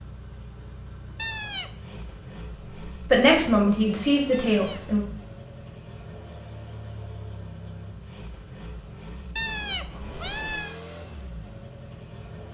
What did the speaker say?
But next moment he had seized the tail and